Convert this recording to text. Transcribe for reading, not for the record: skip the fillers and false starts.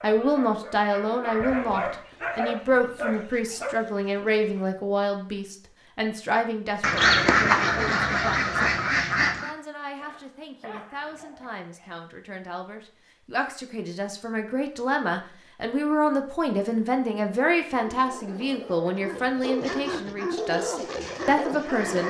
I will not die alone, I will not. And he broke from the priest, struggling and raving like a wild beast, and striving desperately to break Franz and I have to thank you 1,000 times, Count, returned Albert. You extricated us from a great dilemma, and we were on the point of inventing a very fantastic vehicle when your friendly invitation reached us. The death of a person